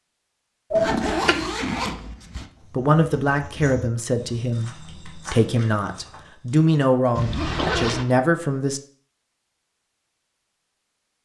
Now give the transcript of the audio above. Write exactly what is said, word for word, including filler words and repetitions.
But one of the black cherubim said to him, "Take him not. Do me no wrong. Touch us never from this